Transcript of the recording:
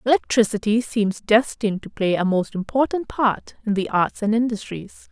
Electricity seems destined to play a most important part in the arts and industries.